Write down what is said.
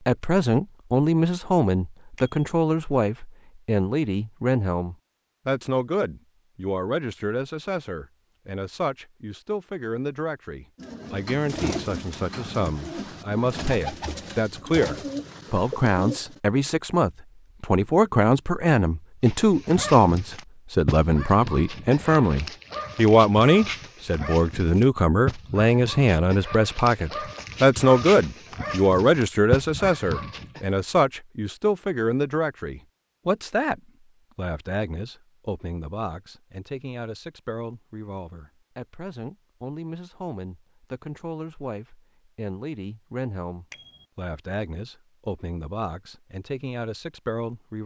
At present only Mrs. Homan, the controller's wife, and Lady Rehnhjelm." "That's no good. You are registered as assessor, and as such you still figure in the directory. I guarantee such and such a sum. I must pay it. That's clear." 12 crowns every 6 months, 24 crowns per annum, in 2 instalments," said Levin promptly and firmly. "You want money?" said Borg to the newcomer, laying his hand on his breast pocket. "That's no good. You are registered as assessor, and as such you still figure in the directory." "What's that?" laughed Agnes, opening the box and taking out a 6-barreled revolver. "At present only Mrs. Homan, the controller's wife, and Lady Rehnhjelm," laughed Agnes, opening the box and taking out a 6-barreled revolver.